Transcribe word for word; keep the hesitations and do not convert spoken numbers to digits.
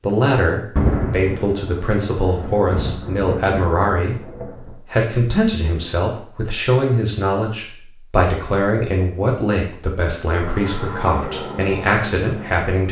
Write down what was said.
The latter, faithful to the principle horis nil admirari, had contented himself with showing his knowledge by declaring in what lake the best lampreys were caught, any accident happening to